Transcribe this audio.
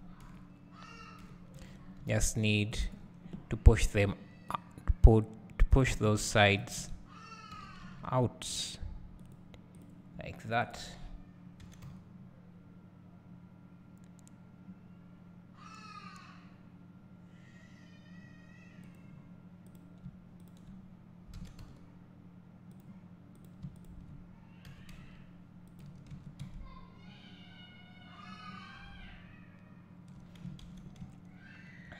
Just need to push them, push those sides out like that.